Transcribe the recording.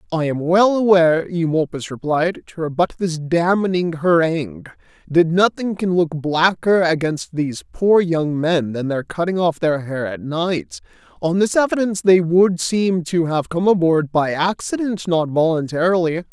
"I am well aware," Eumolpus replied, "to rebut this damning harangue, that nothing can look blacker against these poor young men than their cutting off their hair at night. On this evidence they would seem to have come aboard by accident, not voluntarily.